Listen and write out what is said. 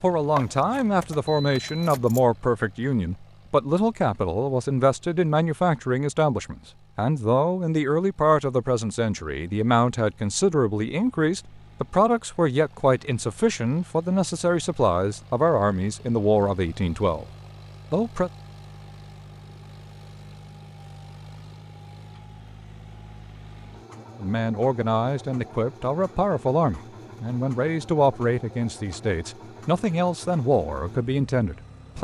for a long time after the formation of the more perfect Union, but little capital was invested in manufacturing establishments, and though in the early part of the present century the amount had considerably increased, the products were yet quite insufficient for the necessary supplies of our armies in the War of 1812. Men organized and equipped are a powerful army, and when raised to operate against these states, nothing else than war could be intended.